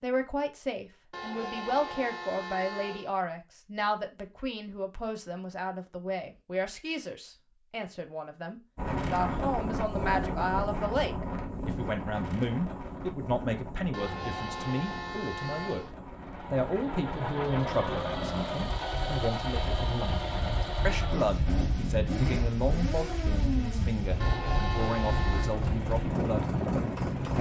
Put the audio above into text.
They were quite safe, and would be well cared for by Lady Aurex, now that the Queen who opposed them was out of the way. "We are Skeezers," answered one of them, "and our home is on the Magic Isle of the Lake." "If we went round the moon, it would not make a pennyworth of difference to me or to my work. They are all people who are in trouble about something and want a little of life." "Fresh blood," he said, digging a long bob pin into his finger and drawing off the resulting drop of blood from the wound.